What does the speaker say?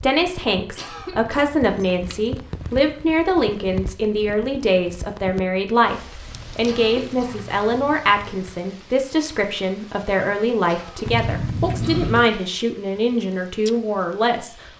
Dennis Hanks, a cousin of Nancy, lived near the Lincolns in the early days of their married life and gave Mrs. Eleanor Atkinson this description of their early life together. "Folks didn't mind his shooting an Injun or two, more or less,